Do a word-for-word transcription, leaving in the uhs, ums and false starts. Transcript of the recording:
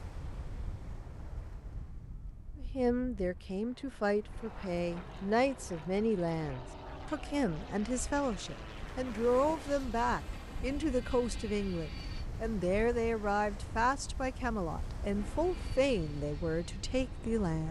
Him there came to fight for pay knights of many lands, took him and his fellowship, and drove them back into the coast of England. And there they arrived fast by Camelot, and full fain they were to take the land.